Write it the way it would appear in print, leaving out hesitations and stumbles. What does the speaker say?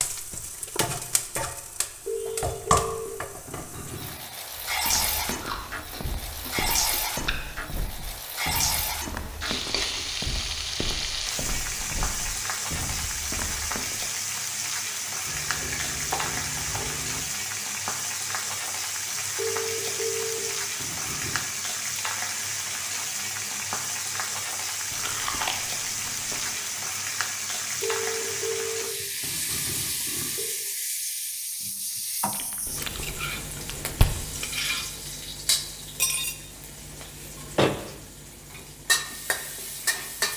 (no speech)